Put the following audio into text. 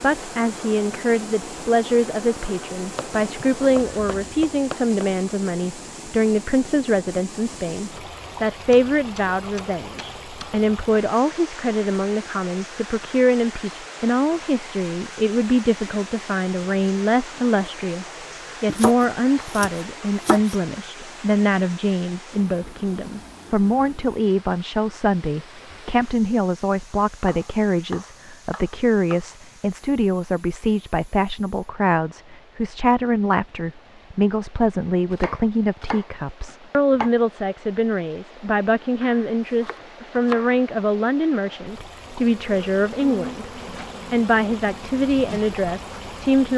but as he incurred the displeasures of his patrons by scrupling or refusing some demands of money during the prince's residence in Spain, that favourite vowed revenge, and employed all his credit among the commons to procure an impeachment. In all history it would be difficult to find a reign less illustrious, yet more unspotted and unblemished, than that of James in both kingdoms. From morn till eve on Show Sunday, Campden Hill is always blocked by the carriages of the curious, and studios are besieged by fashionable crowds, whose chatter and laughter mingles pleasantly with the clinking of teacups. The Earl of Middlesex had been raised, by Buckingham's interest, from the rank of a London merchant to be Treasurer of England, and by his activity and address seemed